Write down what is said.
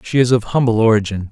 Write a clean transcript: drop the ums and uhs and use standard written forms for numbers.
She is of humble origin.